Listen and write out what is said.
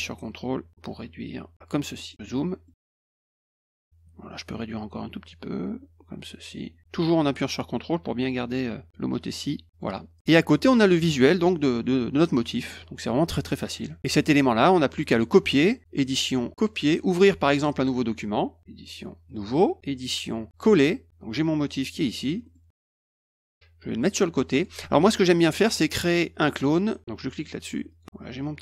sur contrôle pour réduire comme ceci. Zoom. Voilà, je peux réduire encore un tout petit peu, comme ceci. Toujours en appuyant sur contrôle pour bien garder l'homothétie. Voilà. Et à côté, on a le visuel donc de notre motif. Donc c'est vraiment très très facile. Et cet élément-là, on n'a plus qu'à le copier. Édition, copier. Ouvrir par exemple un nouveau document. Édition, nouveau. Édition, coller. Donc j'ai mon motif qui est ici. Je vais le mettre sur le côté. Alors moi, ce que j'aime bien faire, c'est créer un clone. Donc je clique là-dessus. Voilà, j'ai mon petit